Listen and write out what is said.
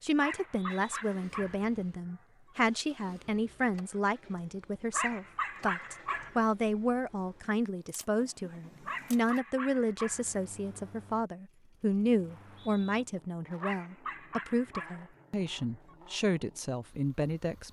She might have been less willing to abandon them had she had any friends like-minded with herself. But, while they were all kindly disposed to her, none of the religious associates of her father, who knew, or might have known her well, approved of her. Showed itself in Bennydeck's